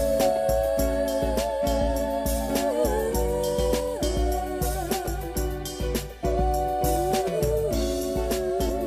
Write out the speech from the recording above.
(no speech)